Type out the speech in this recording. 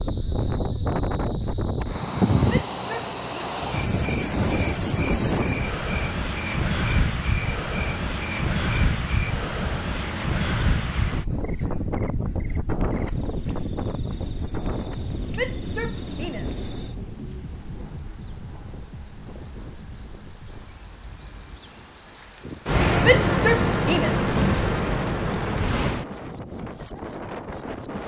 Mr. Penis.